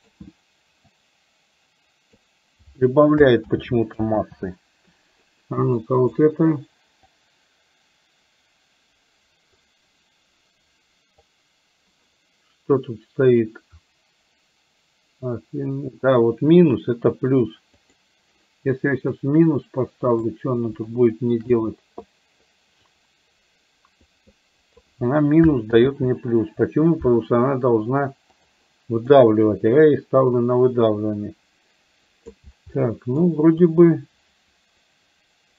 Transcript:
Прибавляет почему-то массы. А ну-ка, вот это. Что тут стоит? Да, вот минус, это плюс. Если я сейчас минус поставлю, что она тут будет мне делать? Она минус дает мне плюс. Почему? Потому что она должна выдавливать. А я ей ставлю на выдавливание. Так, ну вроде бы